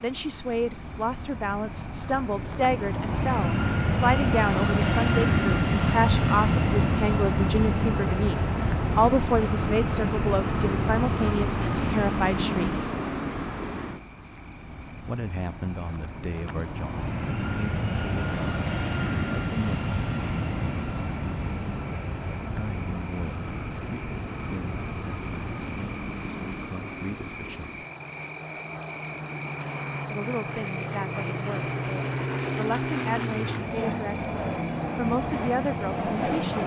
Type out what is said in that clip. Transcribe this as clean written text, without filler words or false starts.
Then she swayed, lost her balance, stumbled, staggered, and fell, sliding down over the sun-baked roof and crashing off into the tangle of Virginia creeper beneath, all before the dismayed circle below could give a simultaneous, terrified shriek. What had happened on the day of our jaunt had made Hazel Ledbetter like the nymphs dying in the wood, weeping for things that had so come grievous a shame. For the little thing that wasn't work. Reluctant admiration aided her exploit, for most of the other girls could appreciate